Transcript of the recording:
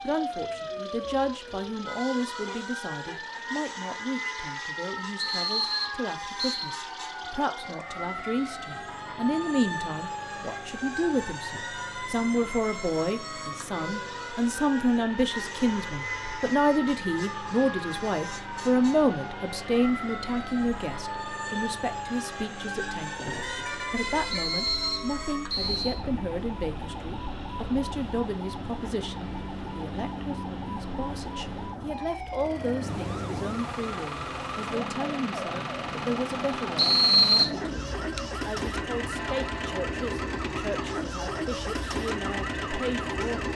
But unfortunately, the judge by whom all this would be decided might not reach Tankerville in his travels till after Christmas, perhaps not till after Easter, and in the meantime, what should he do with himself? Some were for a boy, his son, and some for an ambitious kinsman, but neither did he, nor did his wife, for a moment abstain from attacking their guest in respect to his speeches at Tankerville. But at that moment, nothing had as yet been heard in Baker Street of Mr. Daubeny's proposition to the electors of East Barsetshire. He had left all those things of his own free will, as though telling himself that there was a better way than the I was told state churches, churches that have bishops who are now paid for,